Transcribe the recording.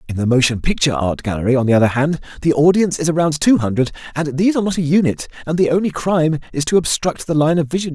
In the motion picture art gallery, on the other hand, the audience is around 200, and these are not a unit, and the only crime is to obstruct the line of vision.